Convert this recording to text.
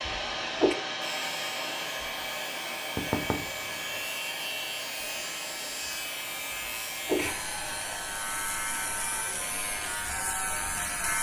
(no speech)